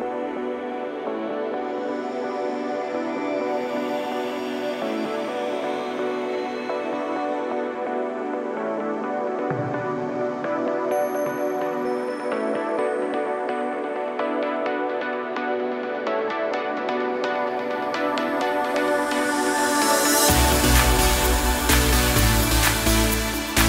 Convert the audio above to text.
(no speech)